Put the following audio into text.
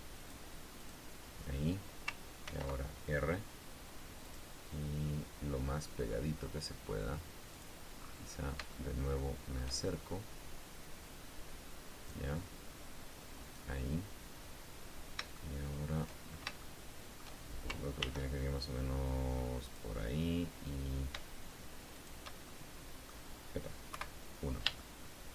ahí, y ahora R, y lo más pegadito que se pueda. Quizá de nuevo me acerco, ya, ahí, y ahora el otro tiene que venir más o menos por ahí, y 1.